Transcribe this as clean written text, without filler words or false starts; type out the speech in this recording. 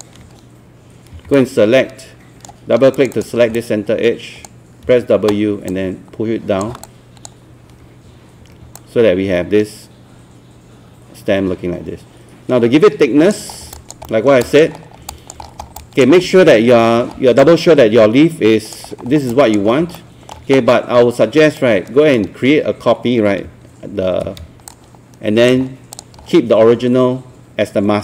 Go and select, double click to select this center edge, press W and then push it down so that we have this stem looking like this. Now to give it thickness, like what I said, okay, make sure that you're double sure that your leaf this is what you want. Okay, but I would suggest, right, go and create a copy, right, and then keep the original as the master.